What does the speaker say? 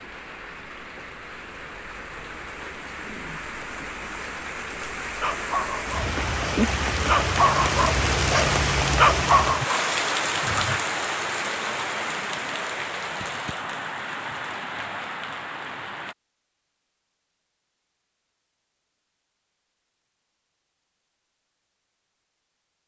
(no speech)